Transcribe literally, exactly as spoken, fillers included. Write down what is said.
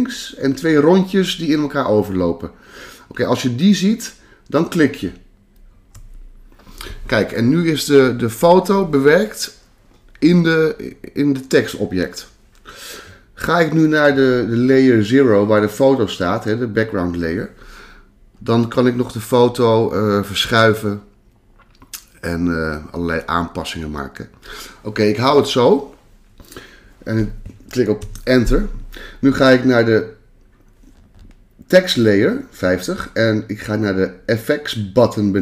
en twee rondjes die in elkaar overlopen. Oké, okay, als je die ziet, dan klik je. Kijk, en nu is de, de foto bewerkt in de, in de tekstobject. Ga ik nu naar de, de layer zero waar de foto staat, hè, de background layer. Dan kan ik nog de foto uh, verschuiven en uh, allerlei aanpassingen maken. Oké, okay, ik hou het zo. En ik klik op enter. Nu ga ik naar de text layer vijftig en ik ga naar de effects button beneden.